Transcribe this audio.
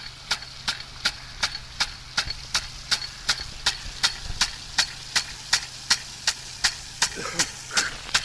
(no speech)